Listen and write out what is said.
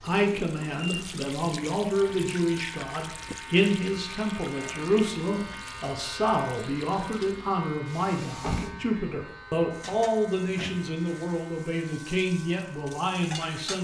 I command that on the altar of the Jewish God in his temple at Jerusalem, a sow be offered in honor of my god, Jupiter. Though all the nations in the world obey the king, yet will I and my son